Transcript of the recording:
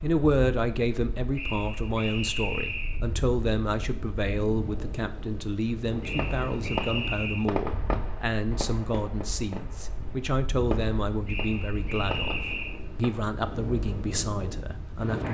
In a word, I gave them every part of my own story, and told them I should prevail with the captain to leave them 2 barrels of gunpowder more, and some garden seeds, which I told them I would have been very glad of. He ran up the rigging beside her, and after